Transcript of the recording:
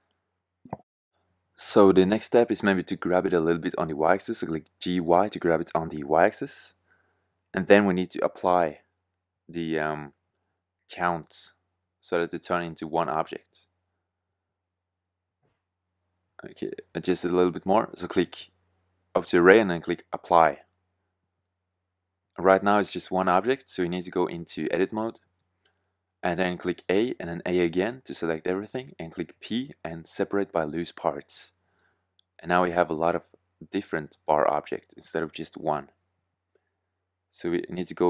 So the next step is maybe to grab it a little bit on the y-axis, so click GY to grab it on the y-axis. And then we need to apply the count so that they turn into one object. Okay, adjust it a little bit more, so click Object Array and then click Apply. Right now it's just one object, so you need to go into Edit mode and then click A and then A again to select everything, and click P and separate by loose parts. And now we have a lot of different bar objects instead of just one. So we need to go